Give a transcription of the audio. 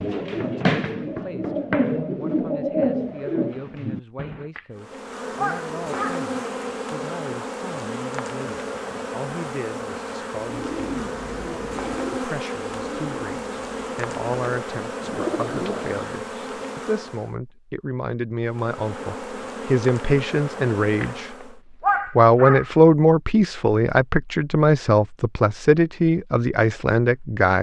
placed. One upon his head, the other in the opening of his white waistcoat. Not at all clean. His eye was calm and even blue. All he did was to scald his hand. The pressure was too great, and all our attempts were utterly failures. At this moment, it reminded me of my uncle, his impatience and rage. While when it flowed more peacefully, I pictured to myself the placidity of the Icelandic guide.